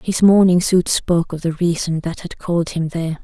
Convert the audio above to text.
His morning suit spoke of the reason that had called him there.